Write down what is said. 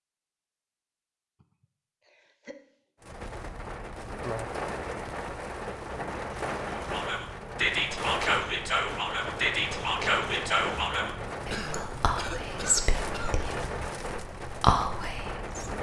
Always be with you. Always.